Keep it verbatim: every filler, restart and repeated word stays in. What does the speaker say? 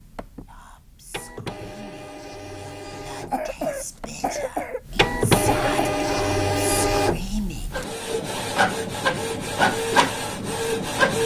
Blood tastes bitter inside. Screaming.